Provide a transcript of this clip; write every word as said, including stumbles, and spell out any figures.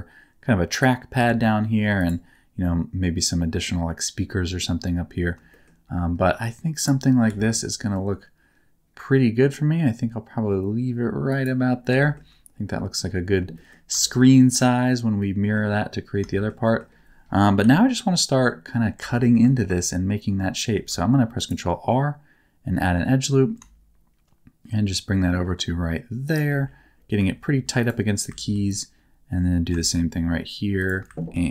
kind of a trackpad down here, and you know, maybe some additional like speakers or something up here. Um, but I think something like this is going to look pretty good for me. I think I'll probably leave it right about there. I think that looks like a good screen size when we mirror that to create the other part. Um, but now I just want to start kind of cutting into this and making that shape. So I'm going to press Control R and add an edge loop and just bring that over to right there, getting it pretty tight up against the keys, and then do the same thing right here. And